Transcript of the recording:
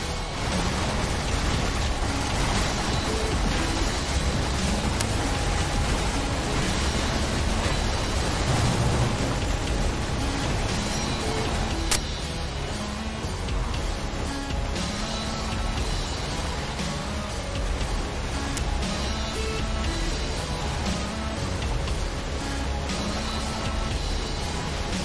(no speech)